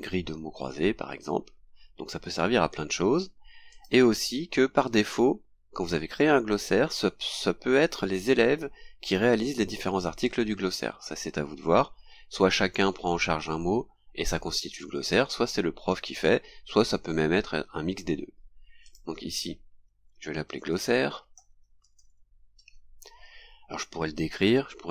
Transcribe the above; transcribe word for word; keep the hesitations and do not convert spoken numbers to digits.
grille de mots croisés par exemple. Donc ça peut servir à plein de choses. Et aussi que par défaut, quand vous avez créé un glossaire, ça, ça peut être les élèves qui réalisent les différents articles du glossaire. Ça c'est à vous de voir. Soit chacun prend en charge un mot et ça constitue le glossaire, soit c'est le prof qui fait, soit ça peut même être un mix des deux. Donc ici, je vais l'appeler glossaire. Alors je pourrais le décrire, je pourrais